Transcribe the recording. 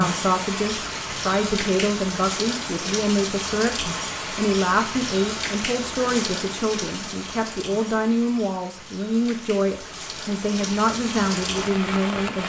sausages, fried potatoes, and buckwheat with real maple syrup, and he laughed and ate and told stories with the children, and kept the old dining room walls ringing with joy as they had not resounded within the memory of